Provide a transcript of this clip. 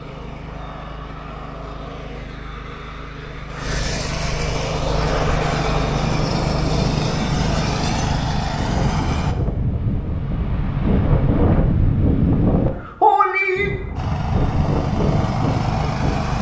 Holy!